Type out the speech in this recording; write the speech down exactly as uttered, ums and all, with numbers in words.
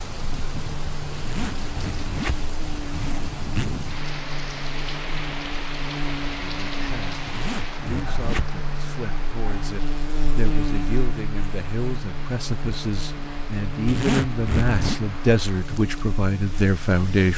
Loose objects swept towards it. There was a yielding in the hills and precipices, and even in the mass of desert which provided their foundation.